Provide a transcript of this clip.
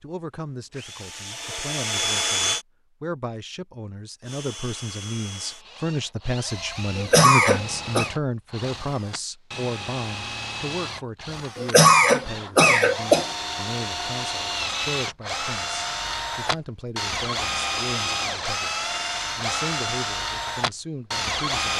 To overcome this difficulty, a plan was worked out whereby ship owners and other persons of means furnished the passage money to immigrants in return for their promise, or bond, to work for a term of years to pay the sum of money. The name of council was cherished by the prince, who contemplated with reverence the ruins of the republic, and the same behavior which had been assumed by the prudence of